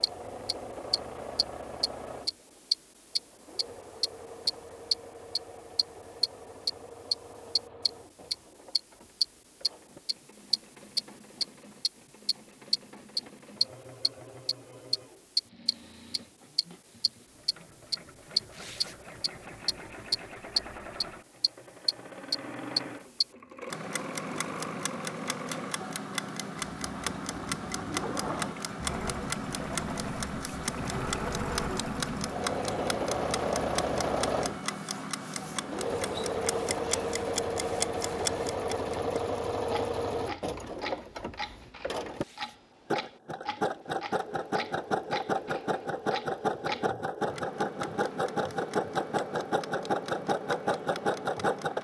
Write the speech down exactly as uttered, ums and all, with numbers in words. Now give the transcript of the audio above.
(no speech)